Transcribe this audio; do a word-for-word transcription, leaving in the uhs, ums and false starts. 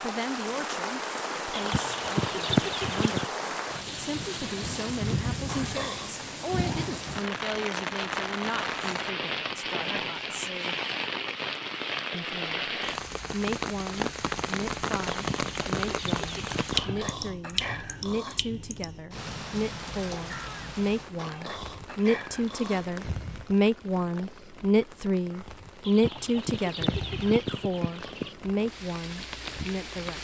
For them, the orchard, place of the wonder, simply produced so many apples and cherries. Or it didn't, when the failures of nature were not infrequent. Start, let's see. Make one. Make one, knit five, make one, knit three, knit two together, knit four, make one, knit two together, make one, knit three, knit two together, knit four, make one, knit the rest.